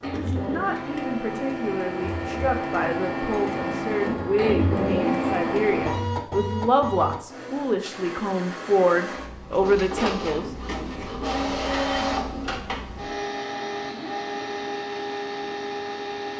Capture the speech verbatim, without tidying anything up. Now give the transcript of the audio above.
He's not even particularly struck by the Pole's absurd wig made in Siberia, with love locks foolishly combed forward over the temples.